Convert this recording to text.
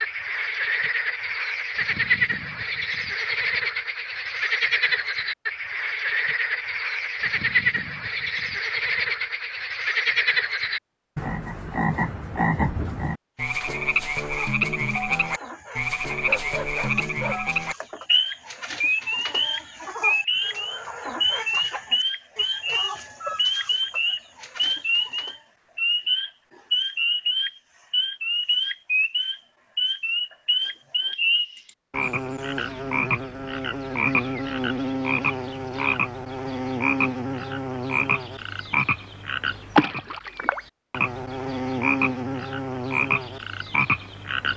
(no speech)